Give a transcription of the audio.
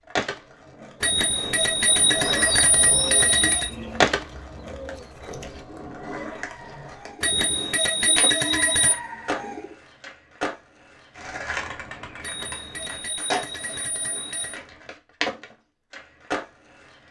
(no speech)